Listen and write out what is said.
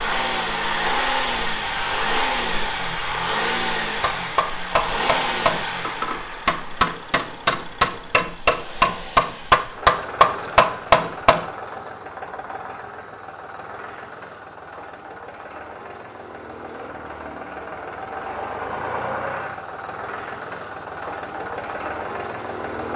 (no speech)